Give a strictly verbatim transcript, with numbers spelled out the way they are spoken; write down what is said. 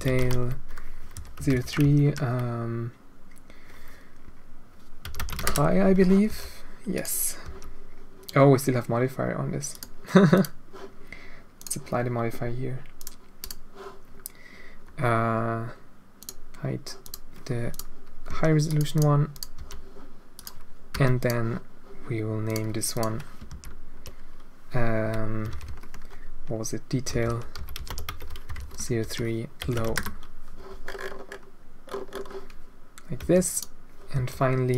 tail zero three um, high, I believe. Yes. Oh, we still have modifier on this. Let's apply the modifier here. Uh, height, the high resolution one, and then we will name this one. Um, what was it? Detail zero three low, like this. And finally,